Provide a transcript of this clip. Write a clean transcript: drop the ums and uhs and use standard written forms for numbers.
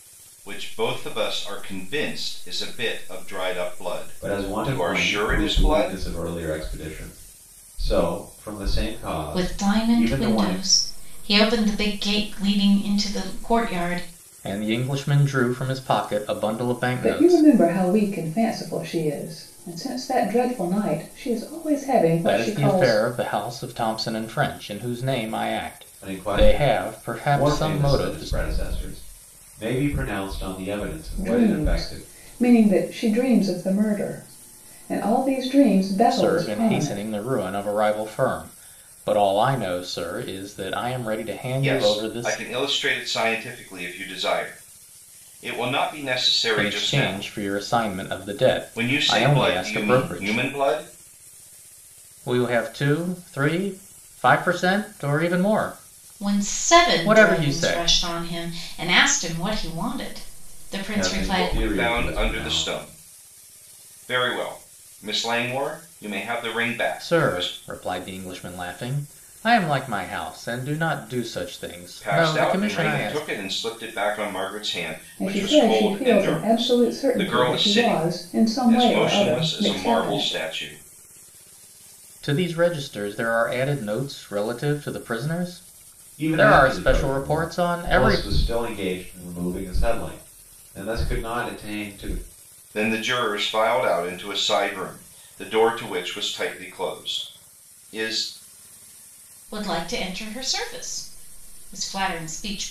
which both of us are convinced is a bit of dried up blood. But as one you are sure it is blood? Of earlier expedition. So, from the same cause, with diamond windows, he opened the big gate leading into the courtyard. And the Englishman drew from his pocket a bundle of banknotes. But you remember how weak and fanciful she is. And since that dreadful night, she is always having what she calls... That is the affair of the house of Thompson and French, in whose name I act. They have, perhaps, some motives. Predecessors may be pronounced on the evidence of what it affected. Meaning that she dreams of the murder. And all these dreams serve in hastening the ruin of a rival firm. But all I know, sir, is that I am ready to hand you over this... I can illustrate it scientifically if you desire. It will not be necessary just now. In exchange for your assignment of the debt. When you say blood, do you mean human blood? We will have 2, 3, 5%, or even more. When 7 dragons rushed on him and asked him what he wanted, the prince replied, "Found under the stone." Very well. Miss Langmore, you may have the ring back. Sir, replied the Englishman, laughing, I am like my house, and do not do such things. Passed out the ring and took it and slipped it back on Margaret's hand, which was cold and firm. The girl is sitting, as motionless as a marble statue. To these registers there are added notes relative to the prisoners? There are special reports on every... Ellis was still engaged in removing his headlight, and thus could not attain to... Then the jurors filed out into a side room, the door to which was tightly closed. Would like to enter her service. His flattering speech